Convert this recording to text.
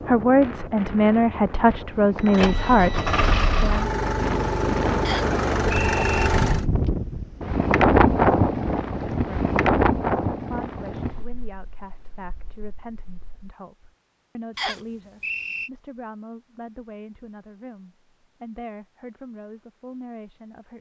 Her words and manner had touched Rosemary's heart. Maud wished to win the outcast back to repentance and hope. Her notes at leisure. Mr. Brownlow led the way into another room, and there heard from Rose the full narration of her